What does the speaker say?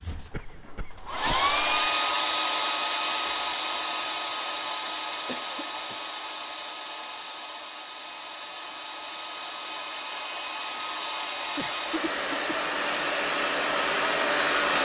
(no speech)